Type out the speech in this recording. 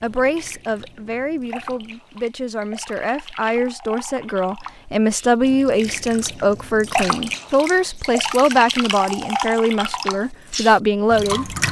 A brace of very beautiful bitches are Mr. F. Ayer's Dorset Girl and Miss W. Aston's Oakford Queen. Shoulders placed well back in the body and fairly muscular without being loaded.